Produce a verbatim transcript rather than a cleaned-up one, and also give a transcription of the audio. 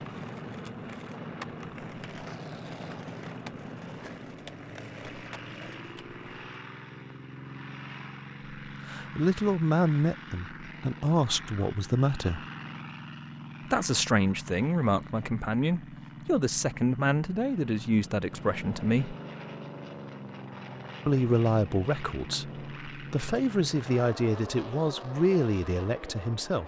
The little old man met them and asked what was the matter. "That's a strange thing," remarked my companion. "You're the second man today that has used that expression to me." Reliable records. The favour is of the idea that it was really the Elector himself